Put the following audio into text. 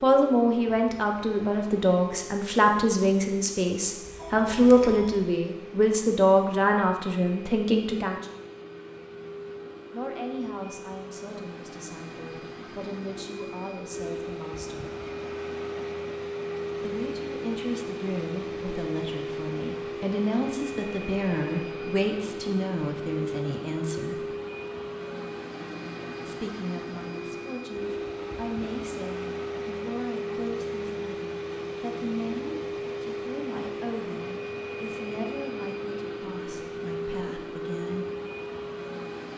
Furthermore, he went up to one of the dogs and flapped his wings in his face and flew up a little way, whilst the dog ran after him, thinking to catch him. Nor any house, I am certain, Mr. Sandford, but in which you are yourself the master. The waiter enters the room with a letter for me, and announces that the bearer waits to know if there is any answer. Speaking of my misfortunes, I may say, before I close this letter, that the man to whom I owe them is never likely to cross my path again.